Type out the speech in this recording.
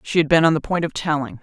She had been on the point of telling,